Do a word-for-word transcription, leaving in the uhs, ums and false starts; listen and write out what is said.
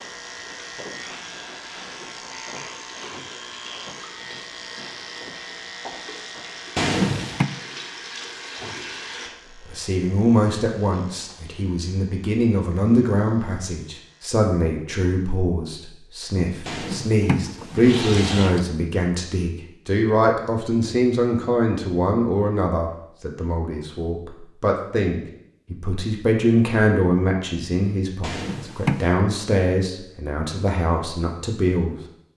Perceiving almost at once that he was in the beginning of an underground passage, suddenly Drew paused, sniffed, sneezed, breathed through his nose and began to dig. "Do right often seems unkind to one or another," said the Mouldiestwarp. "But think." He put his bedroom candle and matches in his pocket, went downstairs and out of the house and up to Beale's.